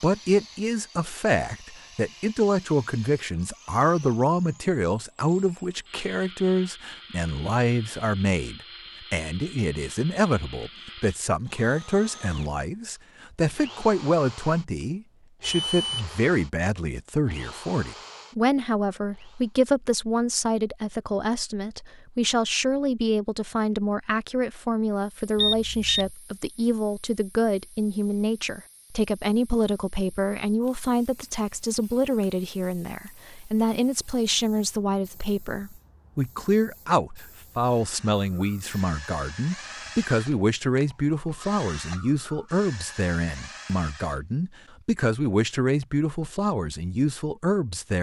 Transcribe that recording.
But it is a fact that intellectual convictions are the raw materials out of which characters and lives are made. And it is inevitable that some characters and lives that fit quite well at 20 should fit very badly at 30 or 40. When, however, we give up this one-sided ethical estimate, we shall surely be able to find a more accurate formula for the relationship of the evil to the good in human nature. Take up any political paper, and you will find that the text is obliterated here and there, and that in its place shimmers the white of the paper. We clear out foul-smelling weeds from our garden because we wish to raise beautiful flowers and useful herbs therein.